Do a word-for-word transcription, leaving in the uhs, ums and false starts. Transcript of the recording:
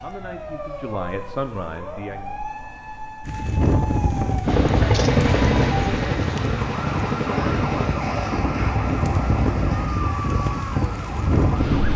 On the nineteenth of July at sunrise, the